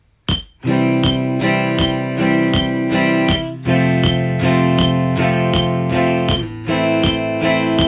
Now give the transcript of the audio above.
(no speech)